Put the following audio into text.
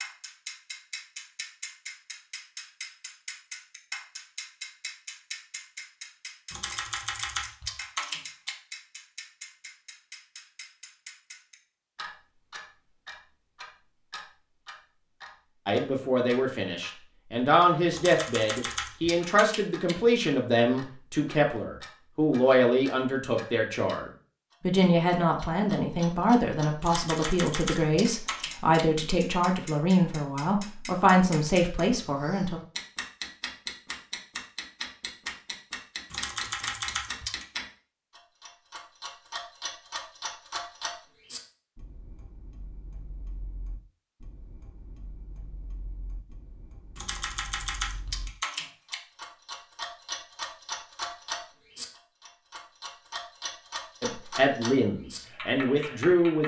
Before they were finished, and on his deathbed he entrusted the completion of them to Kepler, who loyally undertook their charge. Virginia had not planned anything farther than a possible appeal to the Greys, either to take charge of Lorene for a while, or find some safe place for her until... at Linz, and withdrew with